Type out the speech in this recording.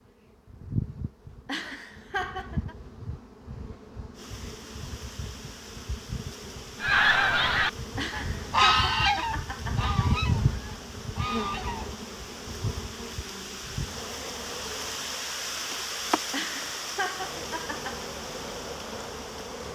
(no speech)